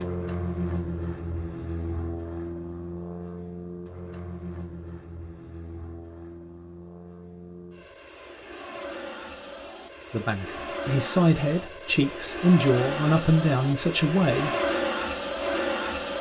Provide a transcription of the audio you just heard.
The bank. His side head, cheeks and jaw run up and down in such a way